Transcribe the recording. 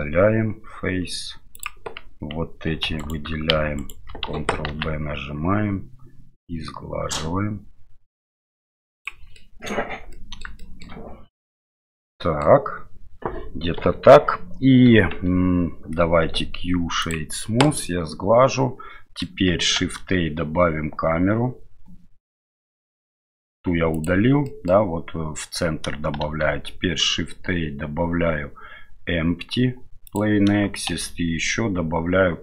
Выделяем Face. Вот эти выделяем. Ctrl-B нажимаем. И сглаживаем. Так. Где-то так. И давайте Q-Shade Smooth. Я сглажу. Теперь Shift-A добавим камеру. Ту я удалил. Да, вот в центр добавляю. Теперь Shift-A добавляю Empty Plane Axis. И еще добавляю